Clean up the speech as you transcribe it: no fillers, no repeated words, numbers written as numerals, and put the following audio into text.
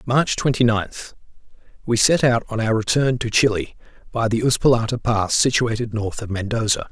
March 29th. We set out on our return to Chile by the Uspallata Pass situated north of Mendoza.